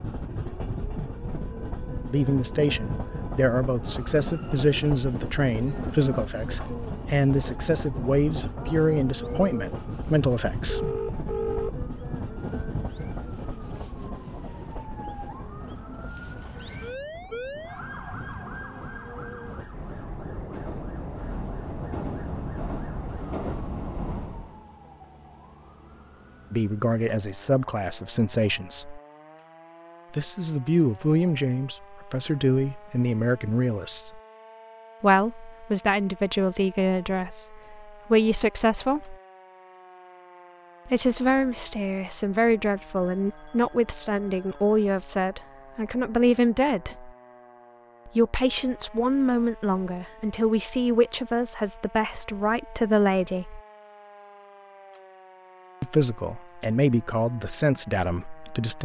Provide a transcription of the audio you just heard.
Leaving the station, there are both successive positions of the train, physical effects, and the successive waves of fury and disappointment, mental effects. Be regarded as a subclass of sensations. This is the view of William James, Professor Dewey, and the American Realists. Well, was that individual's eager address. Were you successful? It is very mysterious and very dreadful, and notwithstanding all you have said, I cannot believe him dead. Your patience one moment longer, until we see which of us has the best right to the lady. Physical, and may be called the sense datum, to distinguish